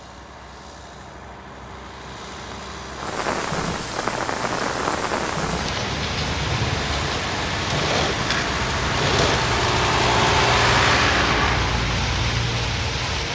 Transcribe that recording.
(no speech)